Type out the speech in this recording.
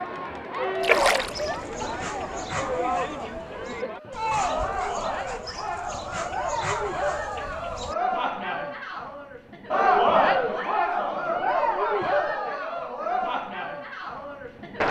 (no speech)